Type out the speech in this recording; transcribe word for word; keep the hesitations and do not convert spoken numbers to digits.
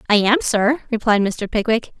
"I am, sir," replied Mister Pickwick.